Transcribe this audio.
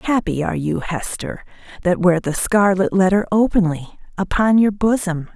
Happy are you, Hester, that wear the scarlet letter openly upon your bosom